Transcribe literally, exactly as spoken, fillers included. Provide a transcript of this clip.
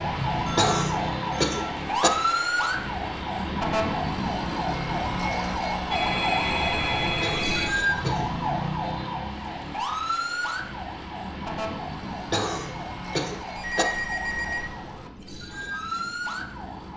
(no speech)